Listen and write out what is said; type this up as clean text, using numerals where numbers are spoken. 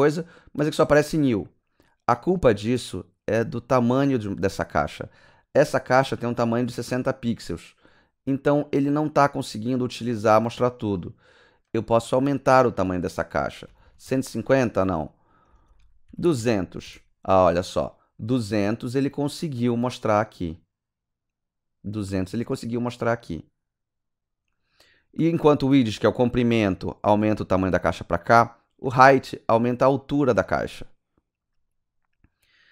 coisa, mas é que só aparece new. A culpa disso é do tamanho dessa caixa. Essa caixa tem um tamanho de 60 pixels, então ele não está conseguindo mostrar tudo. Eu posso aumentar o tamanho dessa caixa. 150? Não. 200. Ah, olha só. 200 ele conseguiu mostrar aqui. 200 ele conseguiu mostrar aqui. E enquanto o width, que é o comprimento, aumenta o tamanho da caixa para cá, o height aumenta a altura da caixa.